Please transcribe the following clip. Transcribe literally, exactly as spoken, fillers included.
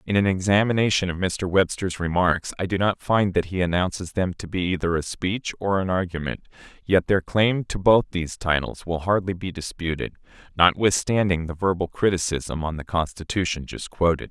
In an examination of Mister Webster's remarks, I do not find that he announces them to be either a speech or an argument, yet their claim to both these titles will hardly be disputed, notwithstanding the verbal criticism on the Constitution just quoted.